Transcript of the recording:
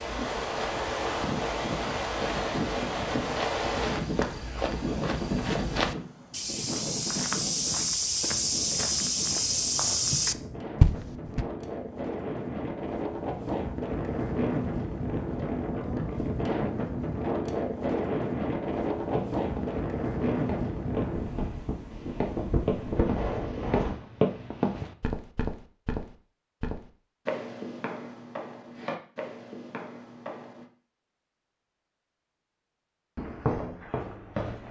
(no speech)